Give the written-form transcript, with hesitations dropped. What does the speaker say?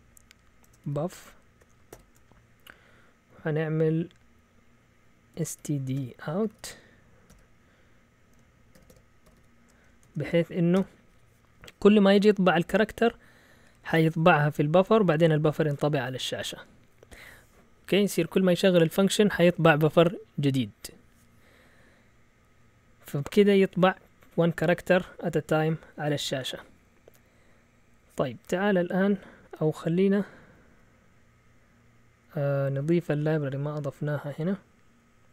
buff، هنعمل std out بحيث انه كل ما يجي يطبع الكاركتر حيطبعها في البفر، بعدين البفر ينطبع على الشاشة. اوكي، يصير كل ما يشغل الفانكشن حيطبع بفر جديد، فبكده يطبع one character at a time على الشاشة. طيب تعال الآن، أو خلينا نضيف اللايبراري ما أضفناها هنا.